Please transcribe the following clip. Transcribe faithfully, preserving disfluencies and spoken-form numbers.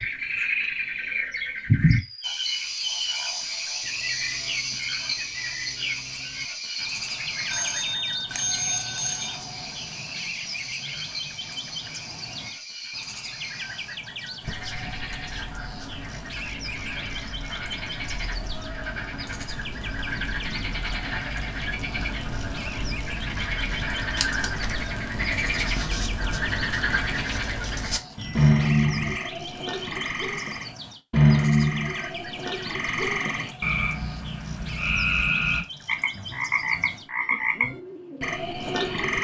(no speech)